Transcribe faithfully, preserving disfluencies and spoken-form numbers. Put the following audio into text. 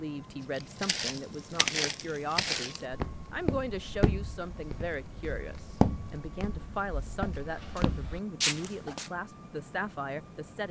believed he read something that was not mere curiosity, said, "I'm going to show you something very curious," and began to file asunder that part of the ring which immediately clasped the sapphire, the setting